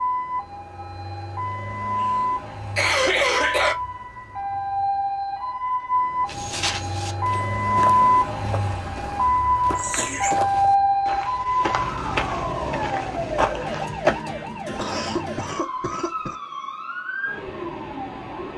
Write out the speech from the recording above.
(no speech)